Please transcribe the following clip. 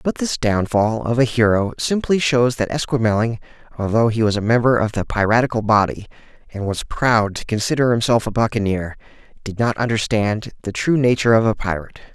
But this downfall of a hero simply shows that Esquemeling, although he was a member of the piratical body and was proud to consider himself a buccaneer, did not understand the true nature of a pirate.